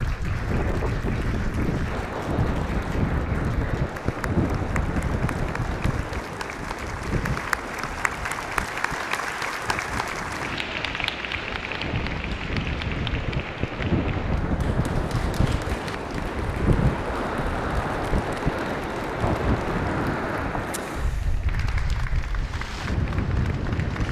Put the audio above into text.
(no speech)